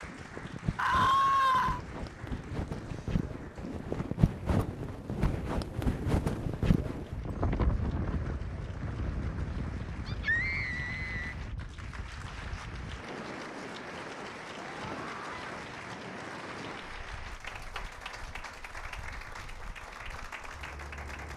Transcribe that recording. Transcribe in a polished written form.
(no speech)